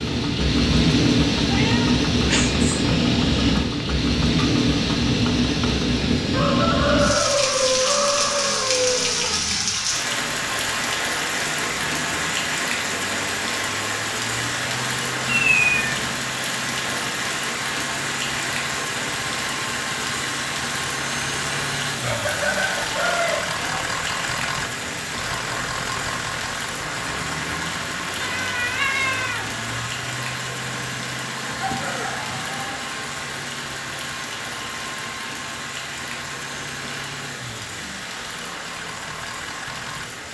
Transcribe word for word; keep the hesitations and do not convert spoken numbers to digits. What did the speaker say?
(no speech)